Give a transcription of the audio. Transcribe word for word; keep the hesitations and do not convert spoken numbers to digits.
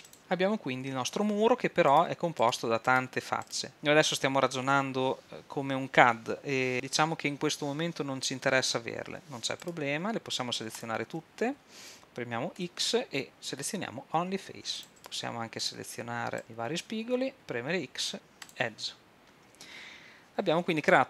Abbiamo quindi il nostro muro che però è composto da tante facce. Noi adesso stiamo ragionando come un C A D e diciamo che in questo momento non ci interessa averle, non c'è problema, le possiamo selezionare tutte, premiamo X e selezioniamo Only Face. Possiamo anche selezionare i vari spigoli, premere X, Edge. Abbiamo quindi creato